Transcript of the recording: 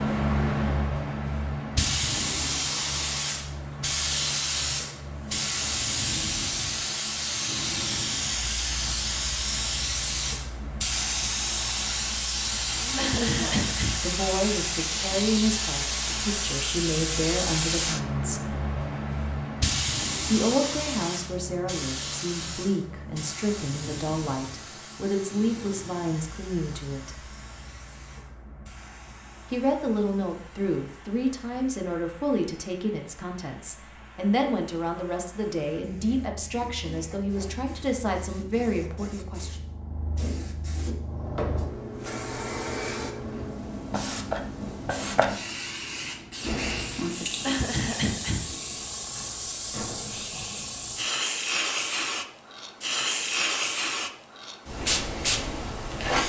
The boy was to carry in his heart the picture she laid there under the pines. The old gray house where Sara lived seemed bleak and stricken in the dull light, with its leafless vines clinging to it. He read the little note through 3 times in order fully to take in its contents, and then went around the rest of the day in deep abstraction as though he was trying to decide some very important question.